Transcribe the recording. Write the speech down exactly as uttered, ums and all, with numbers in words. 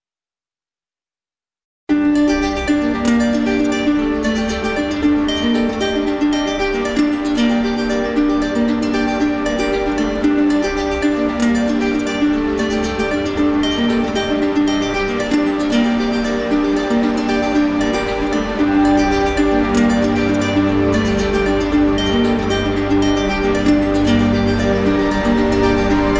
(no speech)